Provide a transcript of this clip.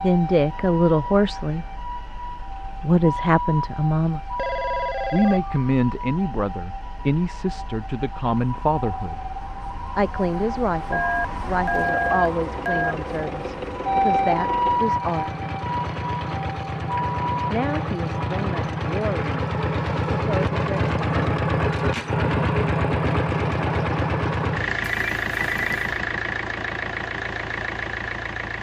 Then Dick, a little hoarsely, "What has happened to Amama?" "We may commend any brother, any sister to the common fatherhood." I cleaned his rifle. Rifles are always clean on service, because that is art. Now he is thrown up warrior to close the dress.